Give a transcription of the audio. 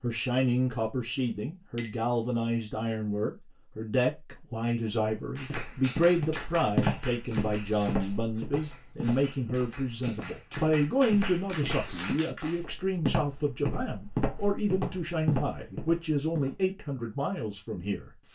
her shining copper sheathing, her galvanized ironwork, her deck, white as ivory, betrayed the pride taken by John Bunsby in making her presentable. "By going to Nagasaki, at the extreme south of Japan, or even to Shanghai, which is only 800 miles from here.